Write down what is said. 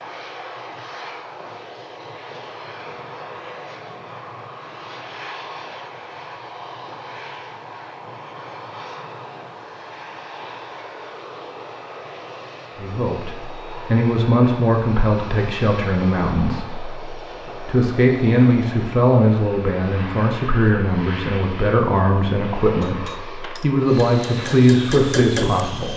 He hoped, and he was once more compelled to take shelter in the mountains. To escape the enemies who fell on his little band in far superior numbers and with better arms and equipment, he was obliged to flee as swiftly as possible.